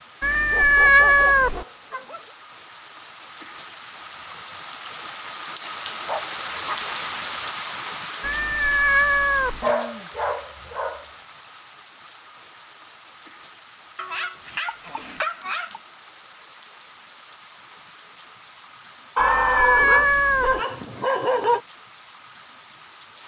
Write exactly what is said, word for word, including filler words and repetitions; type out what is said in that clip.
(no speech)